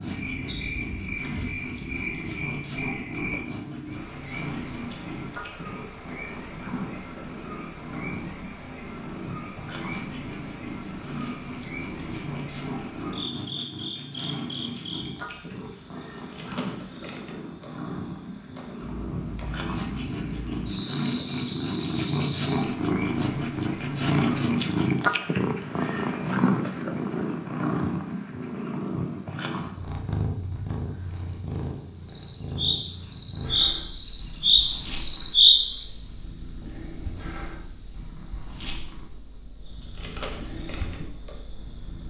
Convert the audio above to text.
(no speech)